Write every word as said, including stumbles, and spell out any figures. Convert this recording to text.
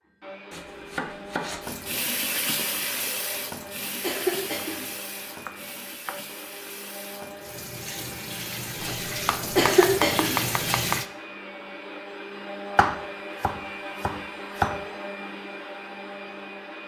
(no speech)